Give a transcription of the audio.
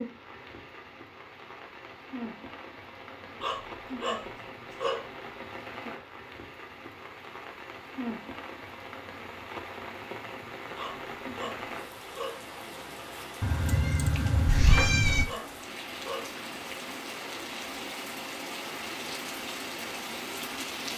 (no speech)